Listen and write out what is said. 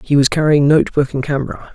He was carrying notebook and camera.